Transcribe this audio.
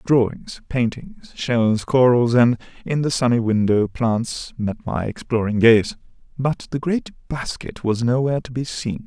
Drawings, paintings, shells, corals, and, in the sunny window, plants met my exploring gaze. But the great basket was nowhere to be seen.